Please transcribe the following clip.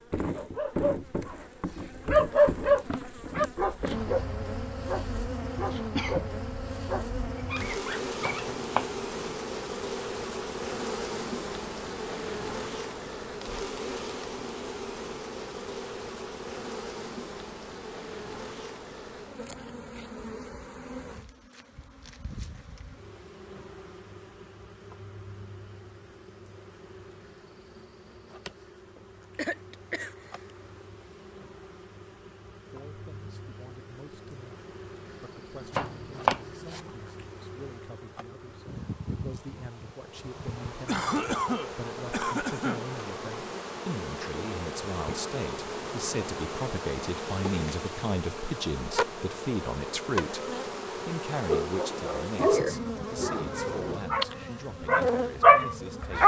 Four things he wanted most to know, but the question was in some cases really covered the others. It was the end of what she had been intending to do, but it left Petreville in with her. The neem tree, in its wild state, is said to be propagated by means of a kind of pigeons that feed on its fruit. In carrying which to their nests, the seeds fall out, and dropping in various places take